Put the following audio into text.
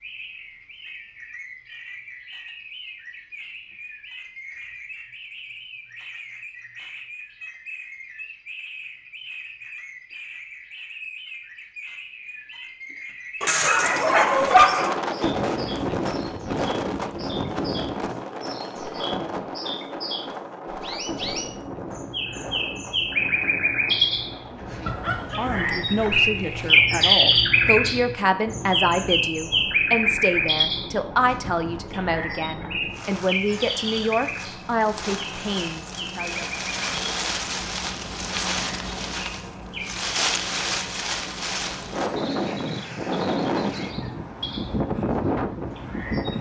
No signature at all. Go to your cabin as I bid you, and stay there till I tell you to come out again. And when we get to New York, I'll take pains to tell you.